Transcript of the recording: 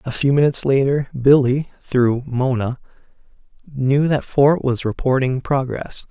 A few minutes later, Billy, through Mona, knew that Fort was reporting progress.